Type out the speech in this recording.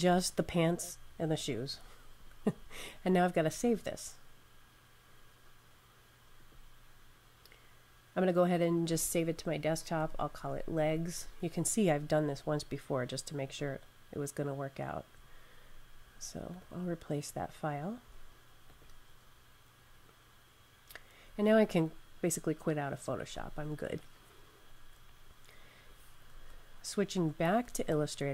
just the pants and the shoes. And now I've got to save this. I'm going to go ahead and just save it to my desktop. I'll call it legs. You can see I've done this once before just to make sure it was going to work out. So I'll replace that file. And now I can basically quit out of Photoshop. I'm good. Switching back to Illustrator.